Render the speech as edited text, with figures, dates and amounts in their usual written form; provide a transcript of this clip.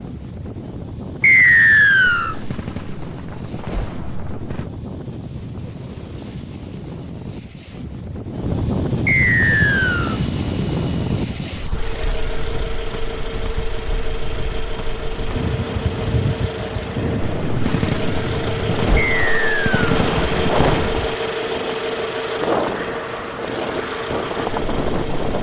(no speech)